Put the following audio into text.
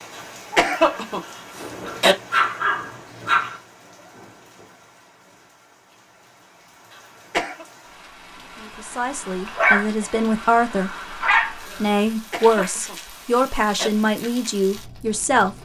Precisely as it has been with Arthur. Nay, worse, your passion might lead you, yourself,